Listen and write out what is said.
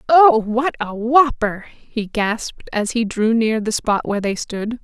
"Oh, what a whopper!" he gasped as he drew near the spot where they stood.